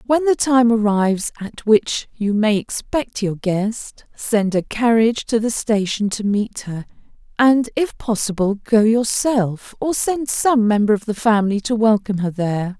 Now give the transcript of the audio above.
When the time arrives at which you may expect your guest, send a carriage to the station to meet her, and if possible go yourself or send some member of the family to welcome her there.